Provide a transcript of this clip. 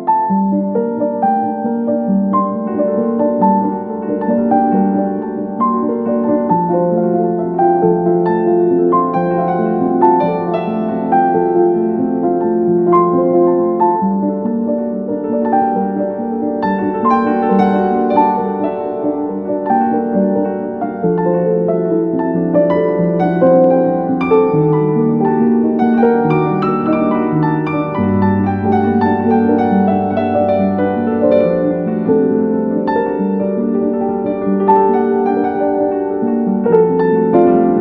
(no speech)